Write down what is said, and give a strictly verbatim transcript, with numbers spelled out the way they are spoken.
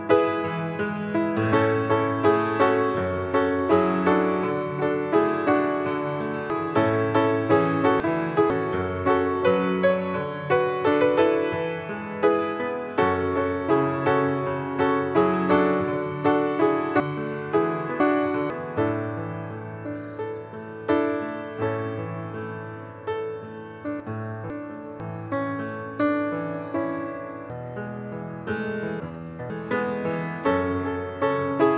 (no speech)